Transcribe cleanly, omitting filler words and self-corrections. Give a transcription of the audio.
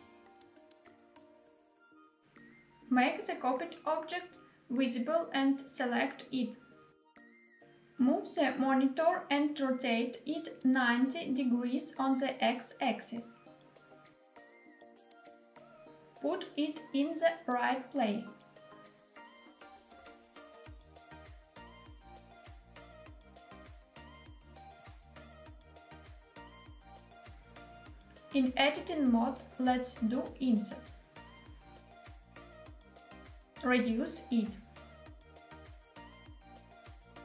Make the copied object visible and select it. Move the monitor and rotate it 90 degrees on the X-axis. Put it in the right place. In editing mode, let's do insert. Reduce it.